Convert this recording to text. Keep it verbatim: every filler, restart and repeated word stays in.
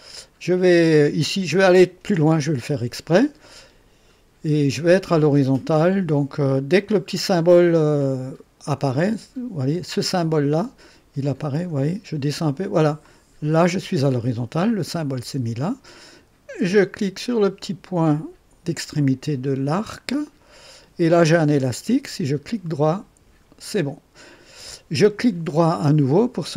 Je vais ici, je vais aller plus loin, je vais le faire exprès. Et je vais être à l'horizontale. Donc euh, dès que le petit symbole euh, apparaît, vous voyez, ce symbole-là, il apparaît, vous voyez, je descends un peu, voilà. Là, je suis à l'horizontale, le symbole s'est mis là. Je clique sur le petit point d'extrémité de l'arc. Et là, j'ai un élastique. Si je clique droit, c'est bon. Je clique droit à nouveau pour